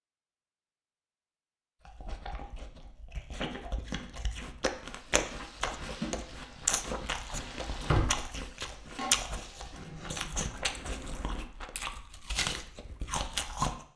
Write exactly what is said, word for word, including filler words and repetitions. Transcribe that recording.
(no speech)